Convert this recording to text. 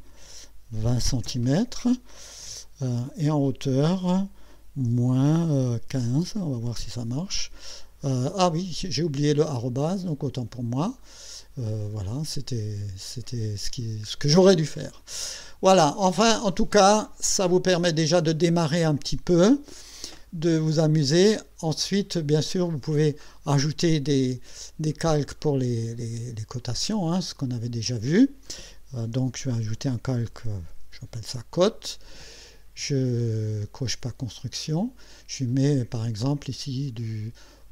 20 cm. Et en hauteur, moins 15. On va voir si ça marche. Ah oui, j'ai oublié le arrobase, donc autant pour moi. Voilà, c'était ce que j'aurais dû faire. Voilà, enfin, en tout cas, ça vous permet déjà de démarrer un petit peu, de vous amuser. Ensuite, bien sûr, vous pouvez ajouter des calques pour les cotations, hein, ce qu'on avait déjà vu. Donc, je vais ajouter un calque, j'appelle ça cote. Je coche pas construction. Je mets, par exemple, ici du